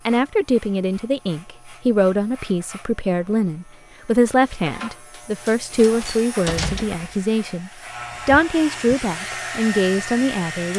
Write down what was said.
and after dipping it into the ink, he wrote on a piece of prepared linen, with his left hand, the first 2 or 3 words of the accusation. Dantes drew back and gazed on the abbé